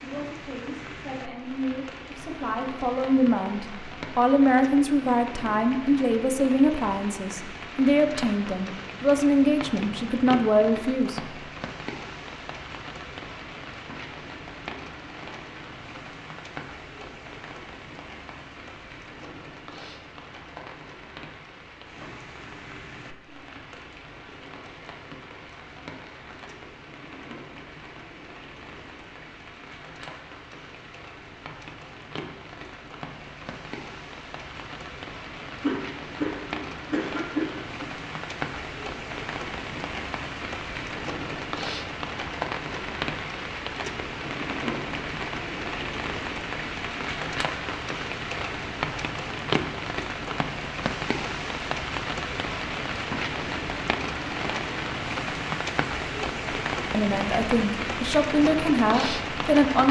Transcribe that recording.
was the case that the enemy of supply following demand. All Americans required time and labor-saving appliances, and they obtained them. It was an engagement she could not well refuse. I think the shop window can have an